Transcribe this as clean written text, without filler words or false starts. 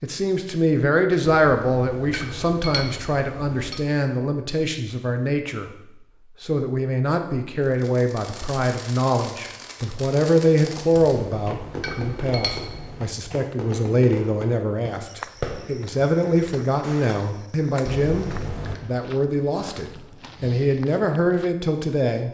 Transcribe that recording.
It seems to me very desirable that we should sometimes try to understand the limitations of our nature so that we may not be carried away by the pride of knowledge. With whatever they had quarreled about in the past, I suspect it was a lady, though I never asked. It was evidently forgotten now. And by Jim, that worthy lost it. And he had never heard of it till today.